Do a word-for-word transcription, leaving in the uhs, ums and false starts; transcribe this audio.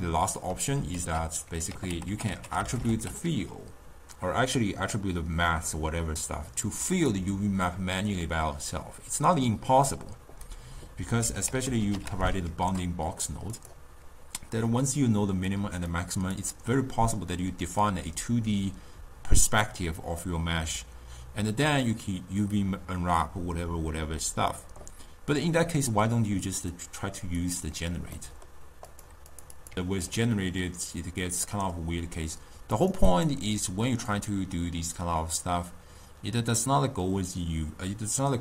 The last option is that basically you can attribute the field, or actually attribute the math, whatever stuff, to fill the U V map manually by itself. It's not impossible, because especially you provided the bounding box node, that once you know the minimum and the maximum, it's very possible that you define a two D perspective of your mesh, and then you can U V unwrap whatever whatever stuff. But in that case, why don't you just uh, try to use the generate? With generated, it gets kind of a weird case. The whole point is when you're trying to do this kind of stuff, it does not go with you. It does not